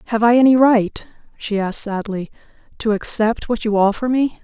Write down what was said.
"Have I any right," she asked sadly, "to accept what you offer me?"